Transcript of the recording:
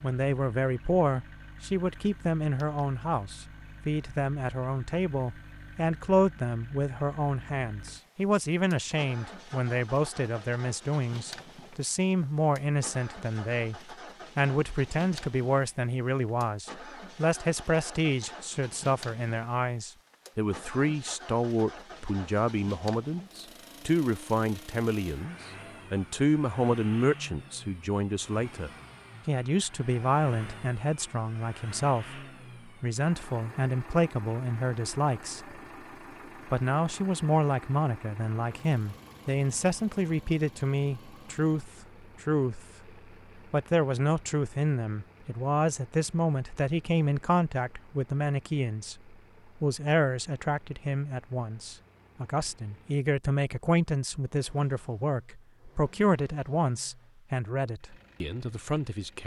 When they were very poor, she would keep them in her own house, feed them at her own table, and clothe them with her own hands. He was even ashamed, when they boasted of their misdoings, to seem more innocent than they, and would pretend to be worse than he really was, lest his prestige should suffer in their eyes. There were 3 stalwart Punjabi Mohammedans, 2 refined Tamilians, and 2 Mohammedan merchants who joined us later. He had used to be violent and headstrong like himself, resentful and implacable in her dislikes. But now she was more like Monica than like him. They incessantly repeated to me, "Truth, truth." But there was no truth in them. It was at this moment that he came in contact with the Manichaeans, whose errors attracted him at once. Augustine, eager to make acquaintance with this wonderful work, procured it at once and read it. At the front of his